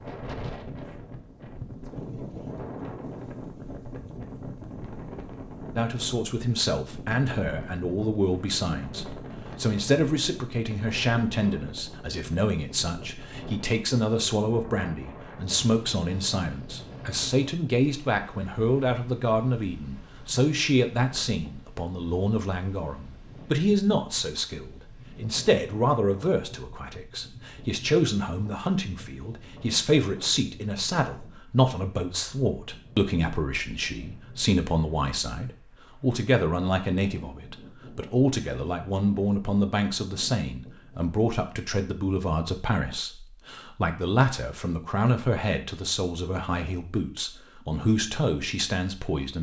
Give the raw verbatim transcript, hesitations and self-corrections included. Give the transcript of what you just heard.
Out of sorts with himself and her and all the world besides. So instead of reciprocating her sham tenderness, as if knowing it such, he takes another swallow of brandy, and smokes on in silence. As Satan gazed back when hurled out of the Garden of Eden, so she at that scene upon the lawn of Llangorren. But he is not so skilled. Instead, rather averse to aquatics. His chosen home the hunting field, his favourite seat in a saddle, not on a boat's thwart. Looking apparition she, seen upon the Wyeside, altogether unlike a native of it, but altogether like one born upon the banks of the Seine, and brought up to tread the boulevards of Paris. Like the latter from the crown of her head to the soles of her high-heeled boots, on whose toes she stands poised and